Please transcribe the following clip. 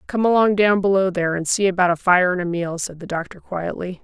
"Come along down below there and see about a fire and a meal," said the doctor quietly.